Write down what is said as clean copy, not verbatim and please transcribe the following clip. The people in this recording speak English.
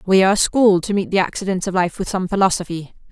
We are schooled to meet the accidents of life with some philosophy.